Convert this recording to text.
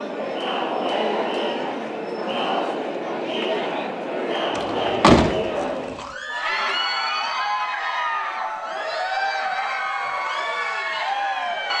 (no speech)